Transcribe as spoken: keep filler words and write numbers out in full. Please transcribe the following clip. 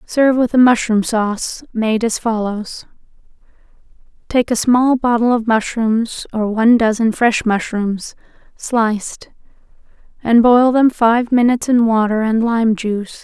Serve with a mushroom sauce made as follows. Take a small bottle of mushrooms or one dozen fresh mushrooms, sliced, and boil them five minutes in water and lime juice.